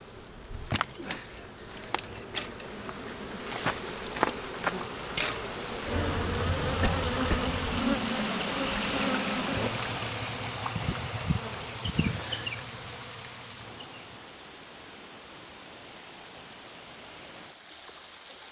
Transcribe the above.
(no speech)